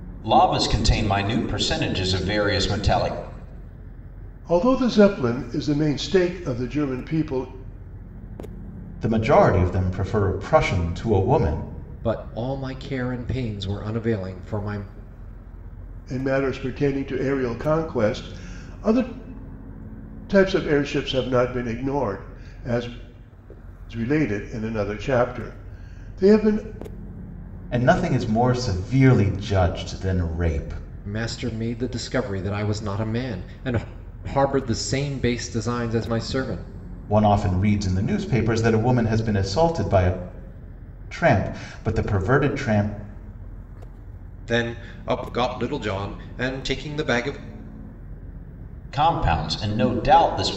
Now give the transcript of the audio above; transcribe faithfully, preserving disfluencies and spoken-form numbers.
Lavas contain minute percentages of various metallic. Although the Zeppelin is the main stake of the German people, the majority of them prefer a Prussian to a woman. But all my care and pains were unavailing for my... In matters pertaining to aerial conquest, other types of airships have not been ignored, as related in another chapter. They have been... And nothing is more severely judged than rape. Master made the discovery that I was not a man, and harbored the same base designs as my servant. One often reads in the newspapers that a woman has been assaulted by a tramp, but the perverted tramp... Then up got Little John, and taking the bag of compounds, and no doubt this